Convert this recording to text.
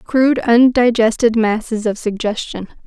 Crude, undigested masses of suggestion.